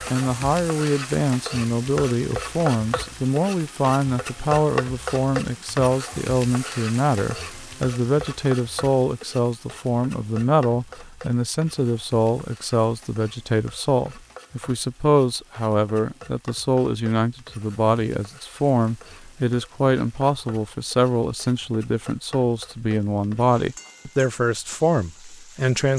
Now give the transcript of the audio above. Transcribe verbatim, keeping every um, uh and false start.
And the higher we advance in the nobility of forms, the more we find that the power of the form excels the elementary matter, as the vegetative soul excels the form of the metal, and the sensitive soul excels the vegetative soul. If we suppose, however, that the soul is united to the body as its form, it is quite impossible for several essentially different souls to be in one body. Their first form, and trans